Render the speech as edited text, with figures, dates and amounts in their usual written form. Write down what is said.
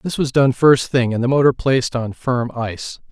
This was done first thing and the motor placed on firm ice.